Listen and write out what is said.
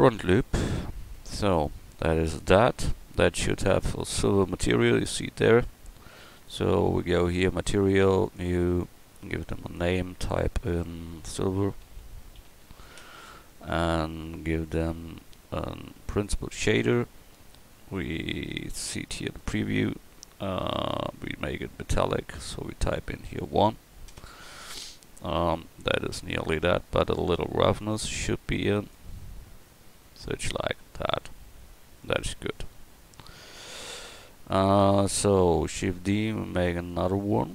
front loop. So that is that. That should have a silver material, you see it there. So we go here, material, new, give them a name, type in silver, and give them a principal shader. We see it here in the preview. We make it metallic, so we type in here 1. That is nearly that, but a little roughness should be in. Such like that. That's good. So Shift D, we make another one.